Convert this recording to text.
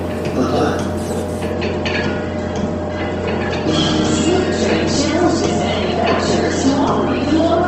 (no speech)